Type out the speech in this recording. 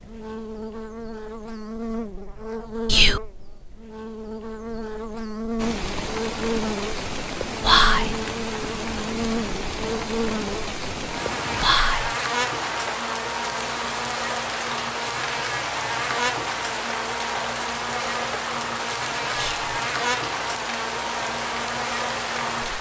(no speech)